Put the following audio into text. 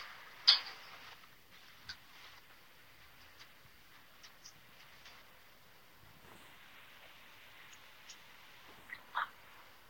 (no speech)